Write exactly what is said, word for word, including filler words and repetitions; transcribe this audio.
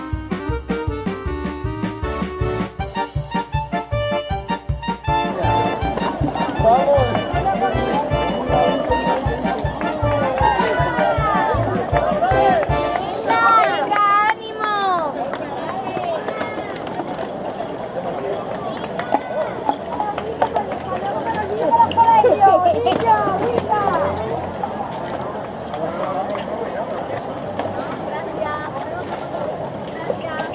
(no speech)